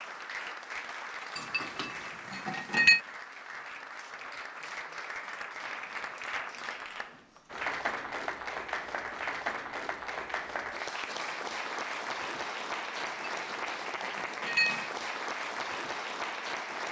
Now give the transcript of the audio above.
(no speech)